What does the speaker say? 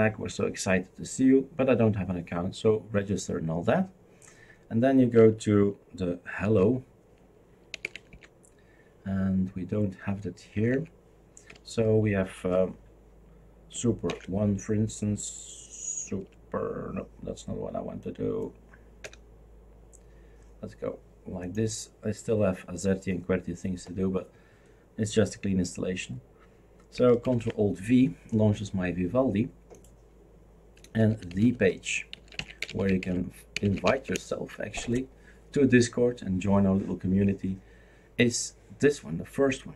We're so excited to see you, but I don't have an account, so register and all that. And then you go to the hello, and we don't have that here. So we have super 1, for instance. Super, no, that's not what I want to do. Let's go like this. I still have AZERTY and QWERTY things to do, but it's just a clean installation. So Ctrl-Alt-V launches my Vivaldi, and the page where you can invite yourself actually to Discord and join our little community is this one, the first one.